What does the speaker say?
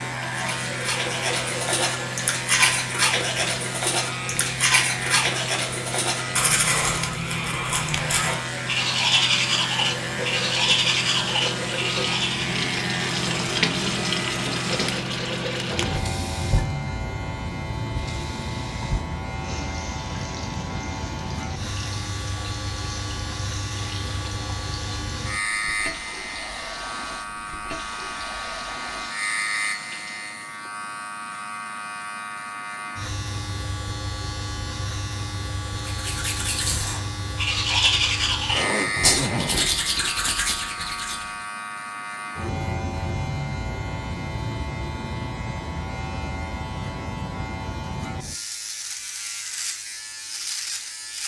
(no speech)